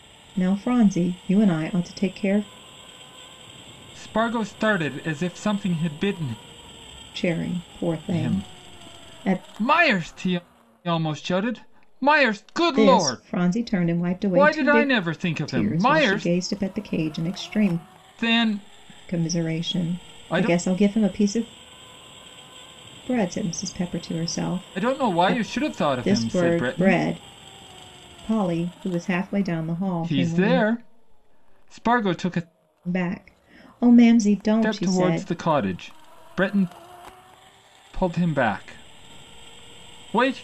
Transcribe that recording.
Now, Phronsie, you and I ought to take care. Spargo started as if something had bitten Cherry, poor thing. Myers, he almost shouted. Myers, good Lord! Phronsie turned and wiped away. Why did I never think of him? Myers! She gazed up at the cage in extreme commiseration. I guess I'll give him a piece of bread, said Mrs. Pepper to herself. I don't know why you should have thought of him, said Bretton. Bread. Polly, who was halfway down the hall, He's there. Spargo took a back. Oh, Mamsie, don't, she said. Step towards the cottage. Bretton pulled him back. Wait,